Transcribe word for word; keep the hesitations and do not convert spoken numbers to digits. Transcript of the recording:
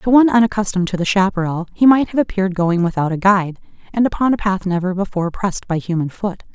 To one unaccustomed to the chaparral, he might have appeared going without a guide, and upon a path never before pressed by human foot.